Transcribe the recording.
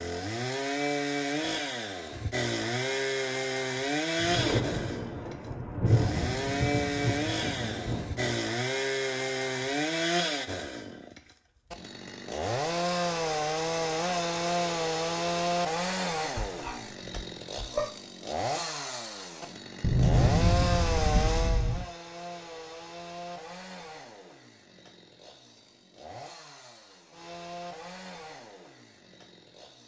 (no speech)